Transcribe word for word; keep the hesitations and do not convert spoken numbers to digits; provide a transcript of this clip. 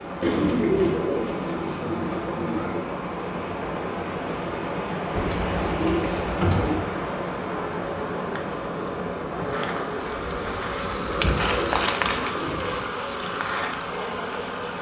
(no speech)